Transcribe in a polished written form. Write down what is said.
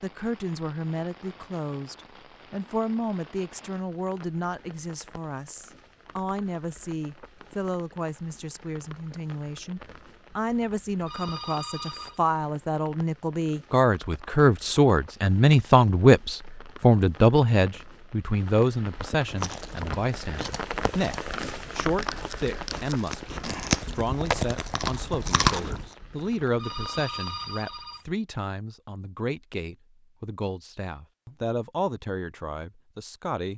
The curtains were hermetically closed, and for a moment the external world did not exist for us. "I never see," soliloquized Mr. Squeers in continuation, "I never see nor come across such a file as that old Nickleby." Guards with curved swords and many thonged whips formed a double hedge between those in the procession and the bystanders. Neck short, thick, and muscular, strongly set on sloping shoulders. The leader of the procession rapped 3 times on the great gate with a gold staff. That of all the terrier tribe, the Scottie